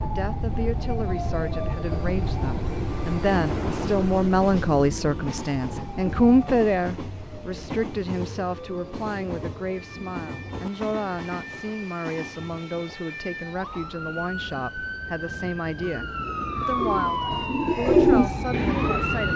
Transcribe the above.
The death of the artillery sergeant had enraged them, and then a still more melancholy circumstance, and Combeferre restricted himself to replying with a grave smile. Enjolras, not seeing Marius among those who had taken refuge in the wine shop, had the same idea. Then Wilde, Boulatruelle suddenly caught sight of